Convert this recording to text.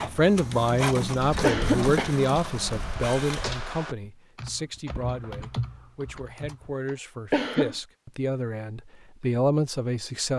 A friend of mine was an operator who worked in the office of Belden and Company, 60 Broadway, which were headquarters for Fisk. At the other end, the elements of a successful